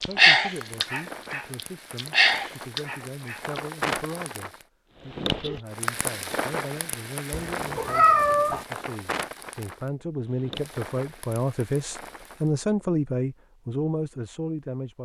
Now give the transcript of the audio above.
So considerate was he that to assist them she presented them with several of the piragas which Otto had in tow. Arabella was no longer in place at the sea. The Infanta was merely kept afloat by artifice, and the San Felipe was almost as sorely damaged by